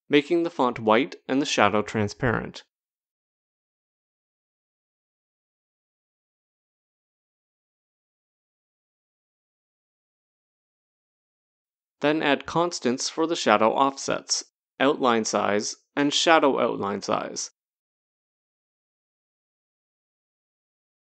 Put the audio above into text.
making the font white and the shadow transparent. Then add constants for the shadow offsets, outline size, and shadow outline size.